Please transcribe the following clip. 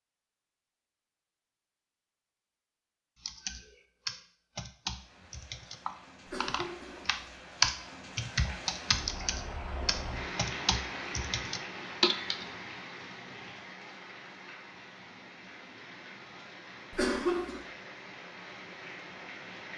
(no speech)